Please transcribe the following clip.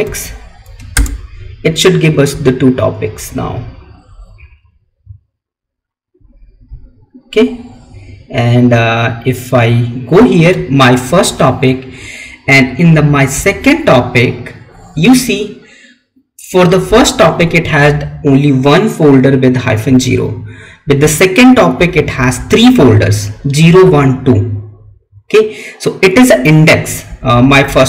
it should give us the 2 topics now. Okay, and if I go here, my first topic, and in my second topic, you see for the first topic it had only 1 folder with -0. With the second topic it has 3 folders, 0, 1, 2. Okay, so it is an index. My first